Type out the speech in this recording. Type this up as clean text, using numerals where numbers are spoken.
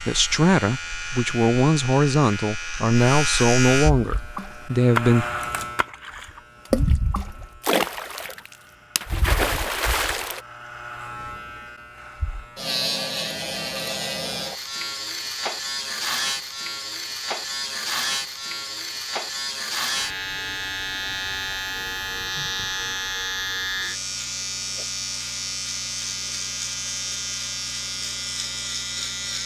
The strata, which were once horizontal, are now so no longer. They have been